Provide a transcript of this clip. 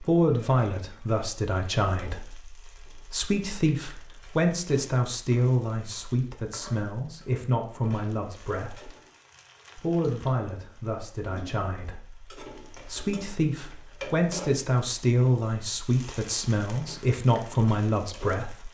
Poor violet, thus did I chide: "Sweet thief, whence didst thou steal thy sweet that smells, if not from my love's breath?" Poor violet, thus did I chide: "Sweet thief, whence didst thou steal thy sweet that smells, if not from my love's breath?"